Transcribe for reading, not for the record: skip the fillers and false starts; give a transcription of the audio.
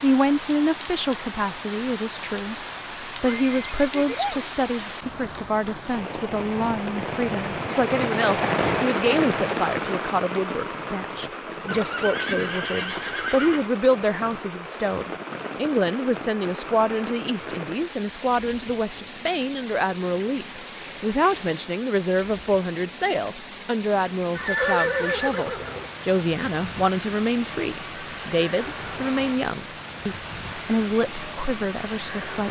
He went in an official capacity, it is true, but he was privileged to study the secrets of our defense with alarming freedom. Just like anyone else, he would gaily set fire to a cot of woodwork and thatch, and just scorch those within, but he would rebuild their houses in stone. England was sending a squadron to the East Indies and a squadron to the west of Spain under Admiral Leake, without mentioning the reserve of 400 sail under Admiral Sir Cloudesley Shovel. Josiana wanted to remain free, David to remain young. And his lips quivered ever so slightly.